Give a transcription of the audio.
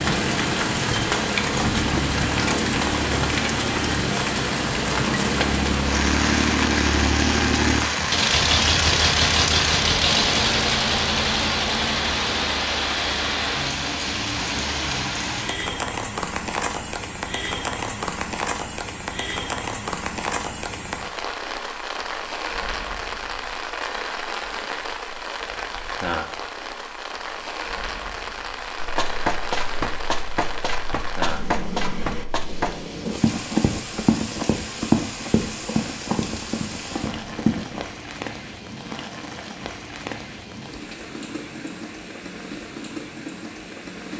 (no speech)